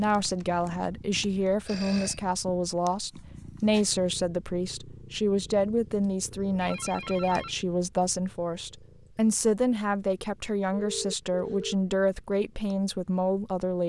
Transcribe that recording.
"Now," said Galahad, "is she here for whom this castle was lost?" "Nay, sir," said the priest. "She was dead within these 3 nights after that she was thus enforced. And sithen have they kept her younger sister, which endureth great pains with mo other ladies."